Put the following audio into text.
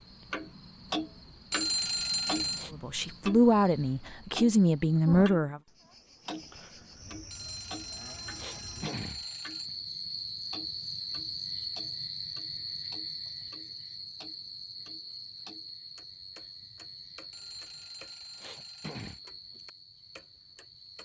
She flew out at me, accusing me of being the murderer of...